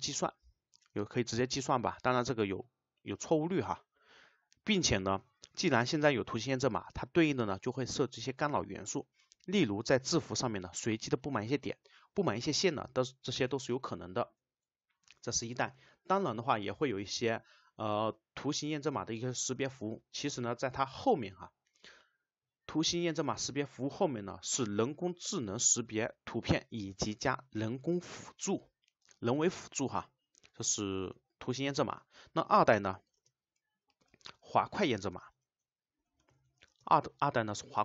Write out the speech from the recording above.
计算，可以直接计算吧，当然这个有错误率哈，并且呢，既然现在有图形验证码，它对应的呢就会设置一些干扰元素，例如在字符上面呢随机的布满一些点，布满一些线呢，这些都是有可能的。这是一代，当然的话也会有一些图形验证码的一个识别服务，其实呢在它后面哈，图形验证码识别服务后面呢是人工智能识别图片以及加人工辅助，人为辅助哈，这是图形验证码。那二代呢，滑块验证码，二代呢是滑